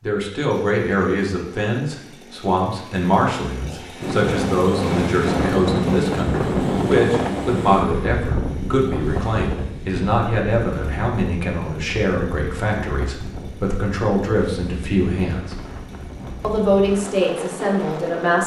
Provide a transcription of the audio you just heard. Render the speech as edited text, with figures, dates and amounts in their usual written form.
There are still great areas of fens, swamps, and marshlands, such as those on the Jersey coast of this country, which, with moderate effort, could be reclaimed. It is not yet evident how many can own a share in great factories, but the control drifts into few hands. All the voting states assembled in a mass